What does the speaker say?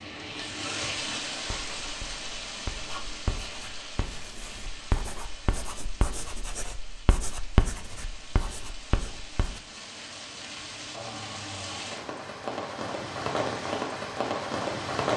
(no speech)